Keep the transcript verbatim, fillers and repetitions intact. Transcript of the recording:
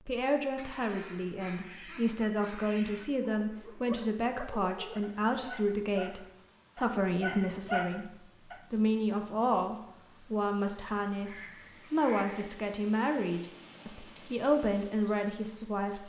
Pierre dressed hurriedly and, instead of going to see them, went to the back porch and out through the gate. Suffering is necessary. The meaning of all. One must harness. My wife is getting married. He opened and read his wife's